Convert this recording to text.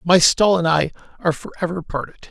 My stall and I are forever parted.